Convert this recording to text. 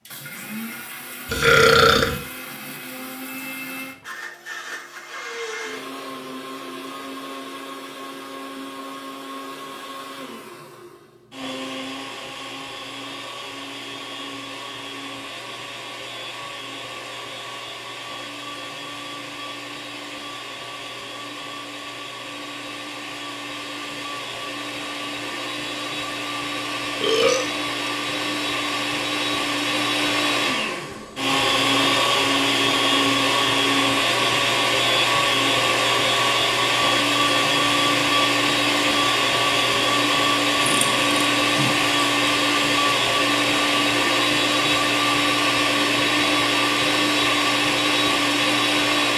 (no speech)